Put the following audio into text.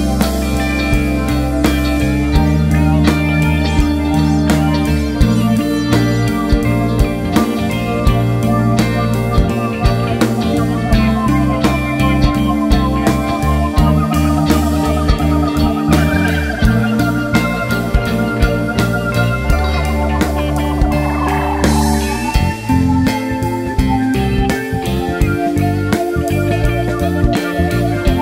(no speech)